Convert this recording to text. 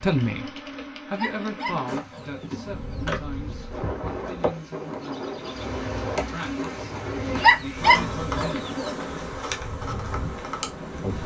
Tell me, have you ever thought that 7 times 1,700,000 francs equal to 12 million?